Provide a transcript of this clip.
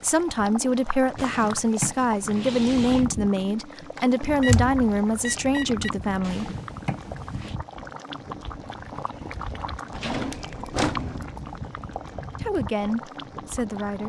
Sometimes he would appear at the house in disguise and give a new name to the maid, and appear in the dining room as a stranger to the family. "Hello again," said the writer.